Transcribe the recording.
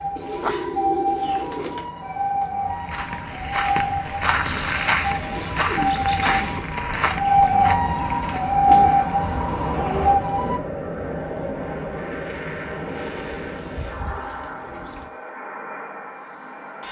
(no speech)